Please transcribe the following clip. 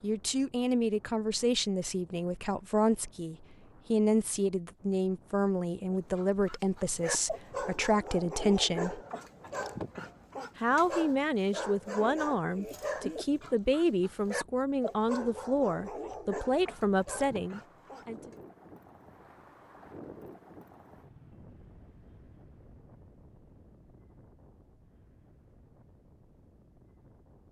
Your two animated conversation this evening with Count Vronsky, he enunciated the name firmly and with deliberate emphasis, attracted attention. How he managed with one arm to keep the baby from squirming onto the floor, the plate from upsetting, and to...